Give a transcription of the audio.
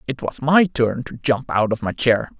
It was my turn to jump out of my chair.